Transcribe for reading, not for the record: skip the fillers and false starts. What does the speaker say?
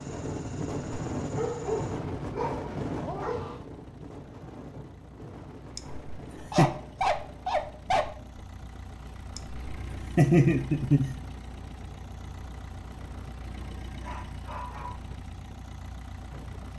(no speech)